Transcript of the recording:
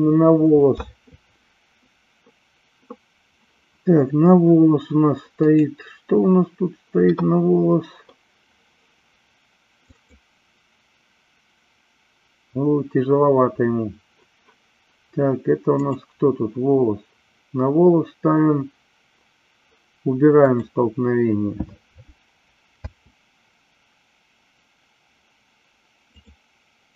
навоз. Так, навоз у нас стоит. Что у нас тут стоит навоз? О, тяжеловато ему. Так, это у нас кто тут? Волос. На волос ставим, убираем столкновение.